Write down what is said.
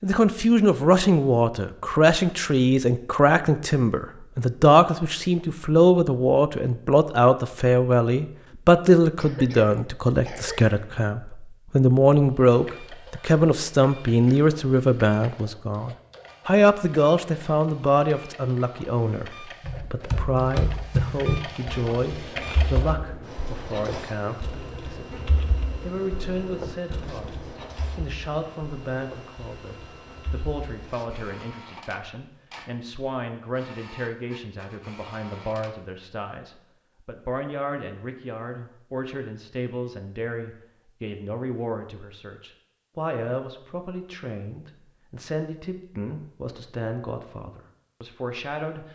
The confusion of rushing water, crashing trees, and crackling timber, and the darkness which seemed to flow over the water and blot out the fair valley, but little could be done to collect the scattered camp. When the morning broke, the cabin of Stumpy, nearest the river bank, was gone. High up the gulch they found the body of its unlucky owner, but the pride, the hope, the joy, the luck of Forest Camp. They were returning with sad hearts, when the shout from the bank recalled them. The poultry followed her in interested fashion, and swine grunted interrogations at her from behind the bars of their sties. But barnyard and rickyard, orchard and stables and dairy gave no reward to her search. Wire was properly trained, and Sandy Tipton was to stand godfather. It was foreshadowed